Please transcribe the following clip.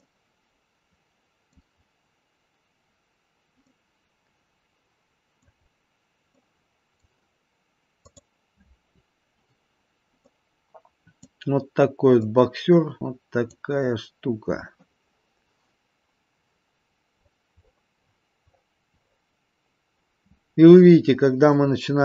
Вот такой вот боксер, вот такая штука. И вы видите, когда мы начинаем